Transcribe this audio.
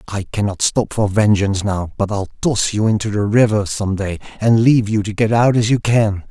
I cannot stop for vengeance now, but I'll toss you into the river someday and leave you to get out as you can.